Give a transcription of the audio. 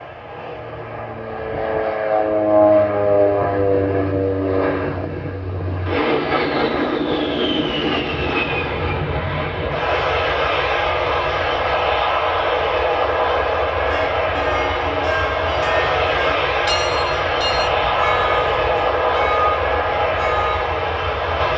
(no speech)